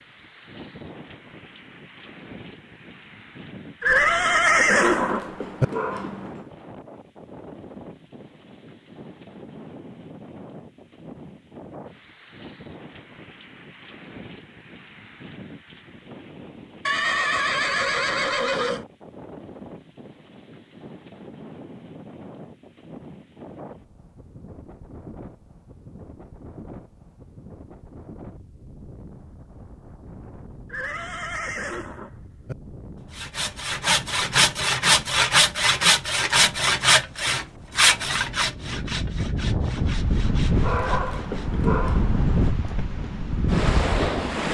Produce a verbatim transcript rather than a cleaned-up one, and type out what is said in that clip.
(no speech)